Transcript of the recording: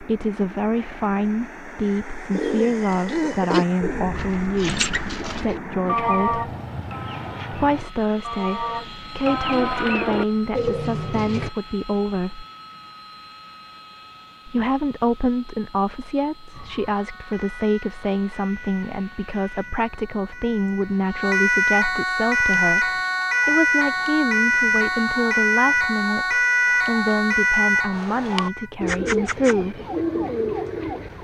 It is a very fine, deep, sincere love that I am offering you, said George Holt. By Thursday, Kate hoped in vain that the suspense would be over. "You haven't opened an office yet?" she asked for the sake of saying something and because a practical thing would naturally suggest itself to her. It was like him to wait until the last minute and then depend on money to carry him through.